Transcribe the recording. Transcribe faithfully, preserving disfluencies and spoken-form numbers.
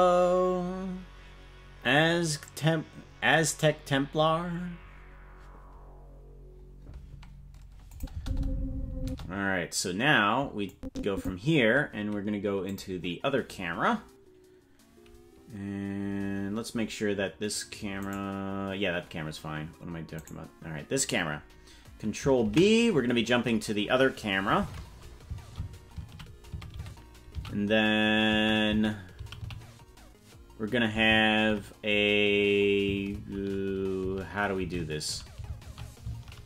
As temp Aztec Templar. Alright, so now we go from here and we're going to go into the other camera. And let's make sure that this camera... Yeah, that camera's fine. What am I talking about? Alright, this camera. Control B, we're going to be jumping to the other camera. And then... we're going to have a... Uh, how do we do this?